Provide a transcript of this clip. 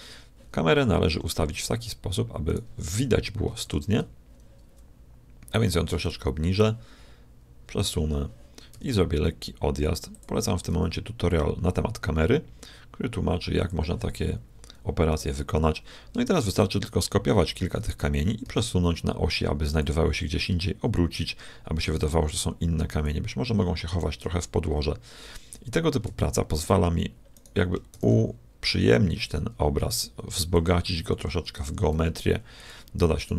Kamerę należy ustawić w taki sposób, aby widać było studnię, a więc ją troszeczkę obniżę, przesunę i zrobię lekki odjazd. Polecam w tym momencie tutorial na temat kamery, który tłumaczy, jak można takie operacje wykonać. No i teraz wystarczy tylko skopiować kilka tych kamieni i przesunąć na osi, aby znajdowały się gdzieś indziej, obrócić, aby się wydawało, że są inne kamienie. Być może mogą się chować trochę w podłoże. I tego typu praca pozwala mi jakby uprzyjemnić ten obraz, wzbogacić go troszeczkę w geometrię, dodać tu